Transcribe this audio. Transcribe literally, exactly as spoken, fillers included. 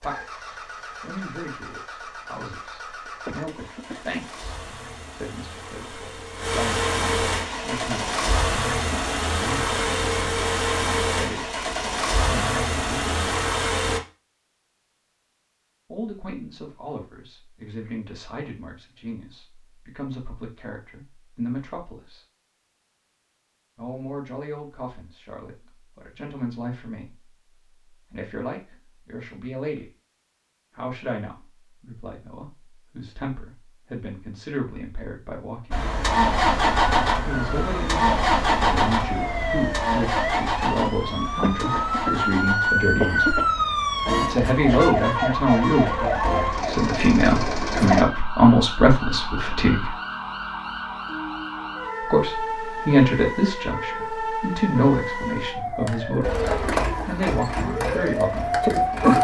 Fuck. Let me very good. Houses. Nope. Thanks. Said Mister Clayton. That's not. Old acquaintance of Oliver's, exhibiting decided marks of genius, becomes a public character in the metropolis. No more jolly old coffins, Charlotte, but a gentleman's life for me. And if you're like, there shall be a lady. How should I know? Replied Noah, whose temper had been considerably impaired by walking. There was nobody in the house, one Jew, who, with his two elbows on the counter, was reading a dirty newspaper. It's a heavy load, I can tell you, said the female, coming up almost breathless with fatigue. Of course, he entered at this juncture into no explanation of his motive, and they walked on very lovingly.